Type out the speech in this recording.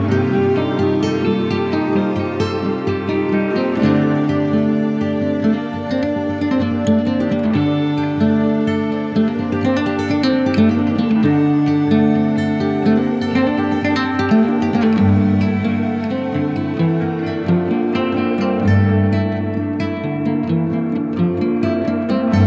(no speech)